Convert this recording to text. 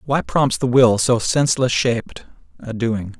Why prompts the will so senseless shaped a doing?